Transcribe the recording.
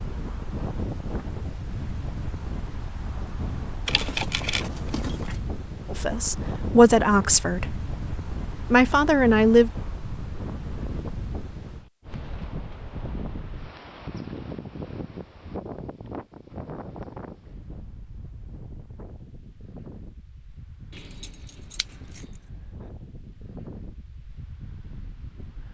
office was at Oxford. My father and I lived